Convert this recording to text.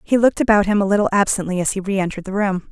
He looked about him a little absently as he re-entered the room.